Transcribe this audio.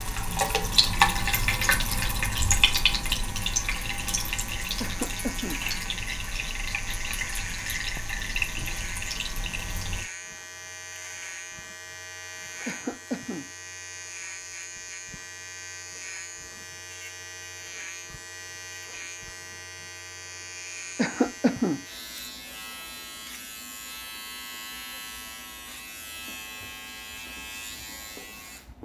(no speech)